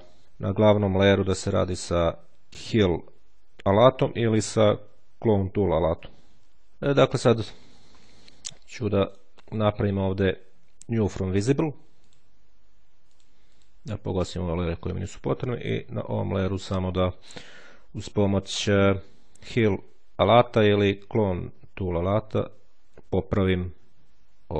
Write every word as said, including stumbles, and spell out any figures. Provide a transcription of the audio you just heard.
na glavnom layeru da se radi sa Hill alatom ili sa Clone Tool alatom. E, dakle, sad ću da napravim ovdje New from Visible. Da poglasim ove layere koje mi nisu potrebne i na ovom layeru samo da uz pomoć Hill alata ili Clone Tool alata popravim